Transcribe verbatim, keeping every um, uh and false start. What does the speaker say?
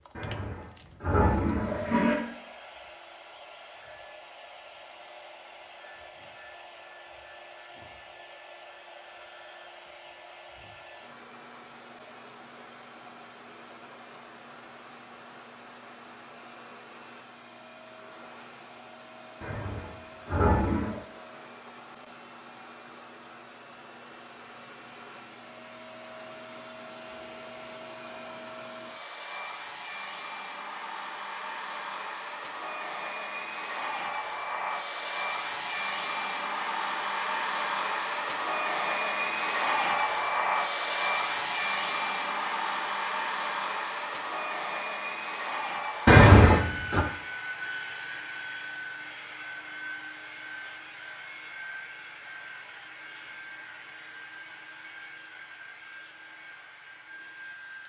(no speech)